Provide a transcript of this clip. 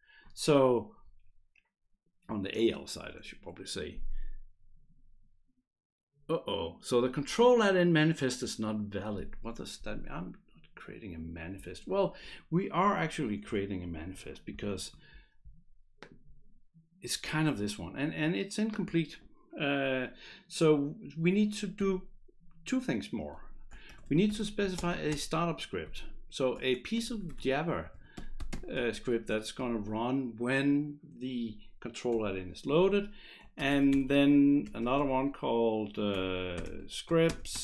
So on the AL side, I should probably say. So the control add-in manifest is not valid. What does that mean? I'm not creating a manifest. Well, we are actually creating a manifest because it's kind of this one, and it's incomplete. So we need to do two things more. We need to specify a startup script. So a piece of Java script that's going to run when the control add-in is loaded, and then another one called scripts